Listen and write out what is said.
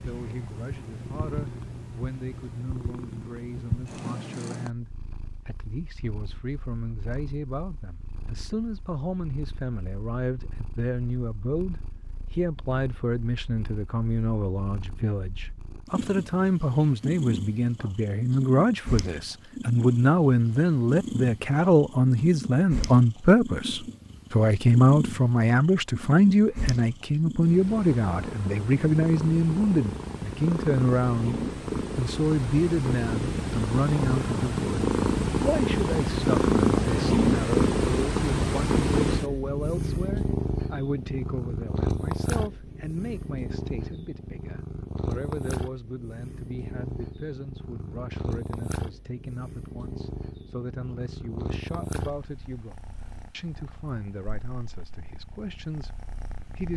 though he grudged his father when they could no longer graze on the pasture land. At least he was free from anxiety about them. As soon as Pahom and his family arrived at their new abode, he applied for admission into the commune of a large village. After a time, Pahom's neighbors began to bear him a grudge for this, and would now and then let their cattle on his land on purpose. So I came out from my ambush to find you, and I came upon your bodyguard, and they recognized me and wounded me. The king turned around and saw a bearded man running out of the wood. Why should I suffer this matter if one lives so well elsewhere? I would take over their land myself and make my estate a bit bigger. Wherever there was good land to be had, the peasants would rush for it, and it was taken up at once, so that unless you were sharp about it, you got. Wishing to find the right answers to his questions, he